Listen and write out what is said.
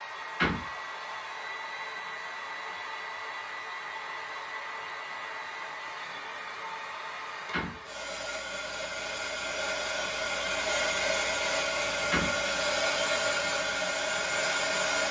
(no speech)